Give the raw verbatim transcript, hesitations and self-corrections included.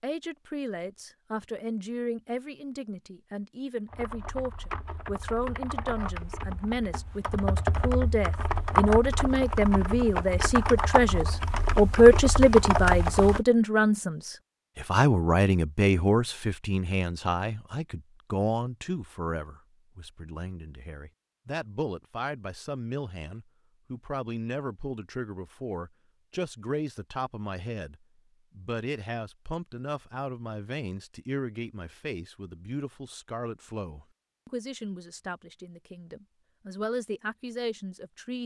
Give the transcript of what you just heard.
Aged prelates, after enduring every indignity and even every torture, were thrown into dungeons and menaced with the most cruel death in order to make them reveal their secret treasures or purchase liberty by exorbitant ransoms. If I were riding a bay horse fifteen hands high, I could go on too forever, whispered Langdon to Harry. That bullet, fired by some mill hand, who probably never pulled a trigger before, just grazed the top of my head, but it has pumped enough out of my veins to irrigate my face with a beautiful scarlet flow. Inquisition was established in the kingdom, as well as the accusations of treason